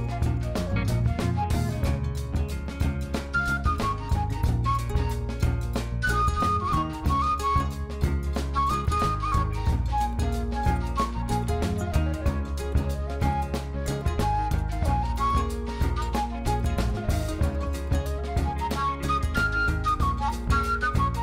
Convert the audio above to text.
(no speech)